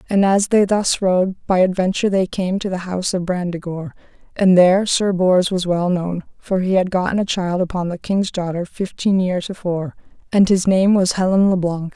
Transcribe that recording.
And as they thus rode, by adventure they came to the house of Brandegore, and there Sir Bors was well known, for he had gotten a child upon the king's daughter 15 years afore, and his name was Helen le Blanc.